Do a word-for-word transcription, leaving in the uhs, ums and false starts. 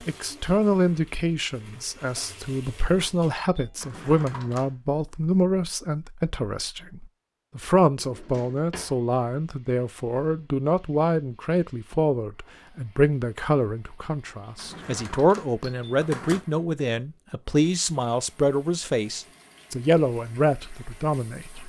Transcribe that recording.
External indications as to the personal habits of women are both numerous and interesting. The fronts of bonnets so lined, therefore, do not widen greatly forward and bring their color into contrast. As he tore it open and read the brief note within, a pleased smile spread over his face. The yellow and red to predominate.